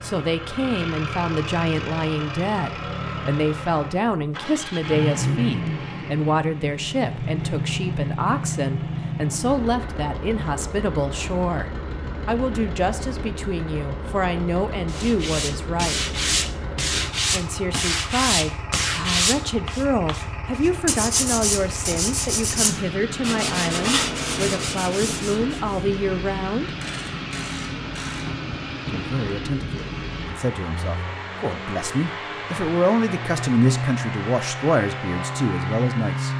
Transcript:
So they came and found the giant lying dead, and they fell down and kissed Medea's feet, and watered their ship, and took sheep and oxen, and so left that inhospitable shore. I will do justice between you, for I know and do what is right." And Circe cried, "Ah, wretched girl, have you forgotten all your sins that you come hither to my island, where the flowers bloom all the year round?" Very attentively, he said to himself, "God bless me, if it were only the custom in this country to wash squires' beards too, as well as knights."